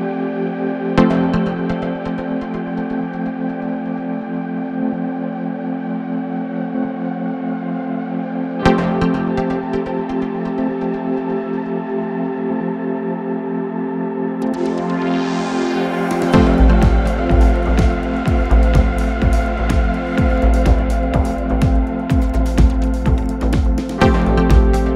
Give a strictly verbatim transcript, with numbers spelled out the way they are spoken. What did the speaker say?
(no speech)